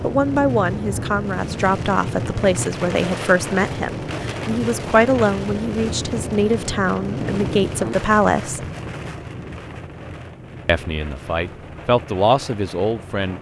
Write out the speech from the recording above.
But one by one his comrades dropped off at the places where they had first met him, and he was quite alone when he reached his native town and the gates of the palace. Daphne in the fight felt the loss of his old friend